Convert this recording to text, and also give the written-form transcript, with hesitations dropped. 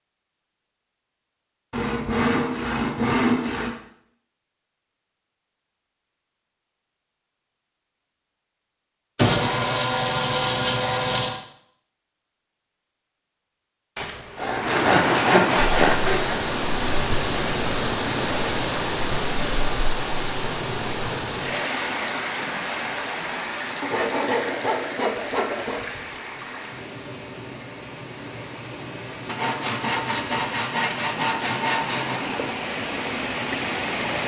(no speech)